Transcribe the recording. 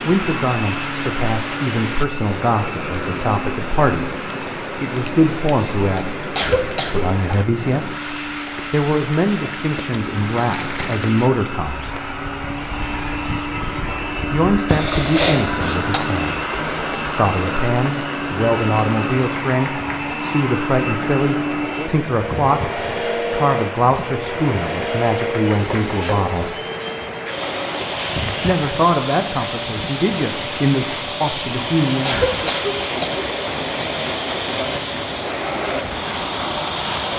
Winter garments surpassed even personal gossip as the topic of parties. It was good form to ask, "Put on your heavies yet?" There were as many distinctions in rap as in motor cars. Bjornstad could do anything with his hands. Solder a fan, weld an automobile trend, soothe a frightened filly, tinker a clock, carve a Gloucester schooner which magically went into a bottle. Never thought of that complication, did you, in this off-to-the-human age?